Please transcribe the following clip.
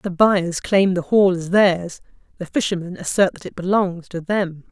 The buyers claim the hall is theirs, the fishermen assert that it belongs to them.